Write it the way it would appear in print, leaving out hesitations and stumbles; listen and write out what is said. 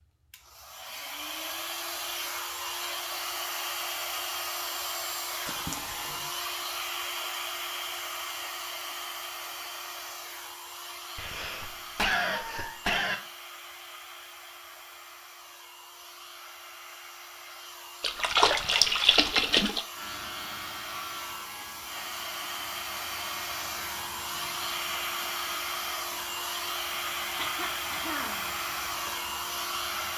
(no speech)